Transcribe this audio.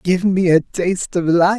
Give me a taste of life.